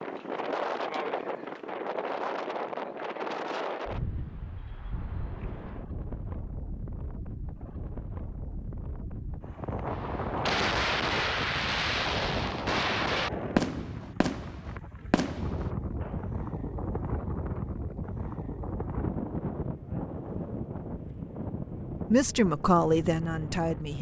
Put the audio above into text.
Mr. Macaulay then untied me